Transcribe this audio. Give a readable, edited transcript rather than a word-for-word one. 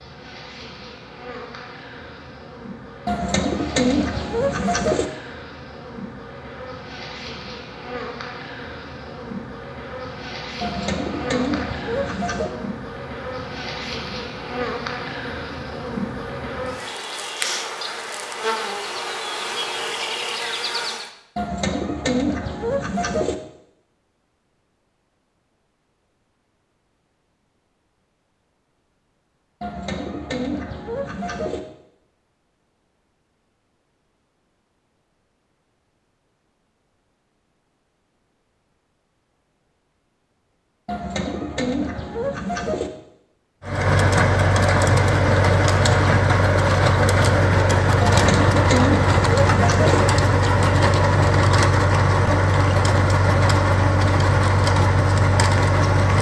(no speech)